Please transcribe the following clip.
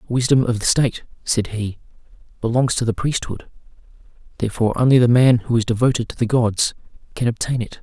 "Wisdom of the state," said he, "belongs to the priesthood. Therefore only the man who is devoted to the gods can obtain it."